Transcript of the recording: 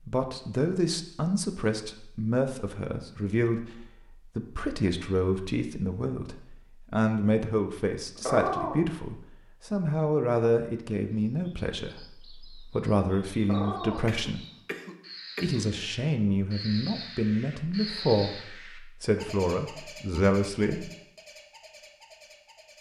But though this unsuppressed mirth of hers revealed the prettiest row of teeth in the world, and made the whole face decidedly beautiful, somehow or other it gave me no pleasure, but rather a feeling of depression. "It is a shame you have not been met him before," said Flora, zealously.